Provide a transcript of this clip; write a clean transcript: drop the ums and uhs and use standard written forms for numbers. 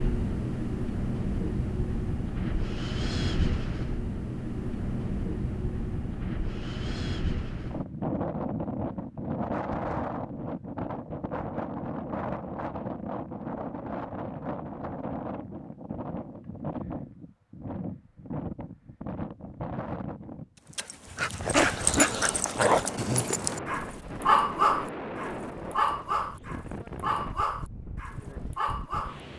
(no speech)